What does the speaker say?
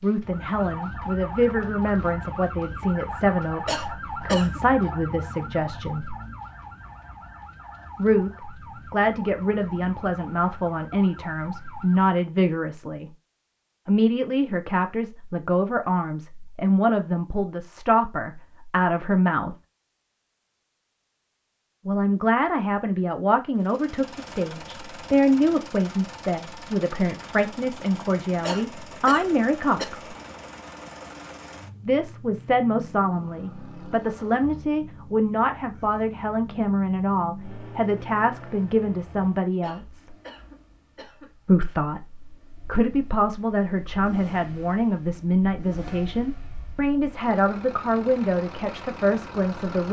Ruth and Helen, with a vivid remembrance of what they had seen at Sevenoaks, coincided with this suggestion. Ruth, glad to get rid of the unpleasant mouthful on any terms, nodded vigorously. Immediately her captors let go of her arms, and one of them pulled the stopper out of her mouth. "Well, I'm glad I happened to be out walking and overtook the stage," their new acquaintance said, with apparent frankness and cordiality. "I'm Mary Cox." This was said most solemnly, but the solemnity would not have bothered Helen Cameron at all had the task been given to somebody else. Ruth thought, could it be possible that her chum had had warning of this midnight visitation? He craned his head out of the car window to catch the first glimpse of the